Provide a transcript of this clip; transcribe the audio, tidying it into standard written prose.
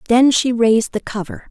Then she raised the cover.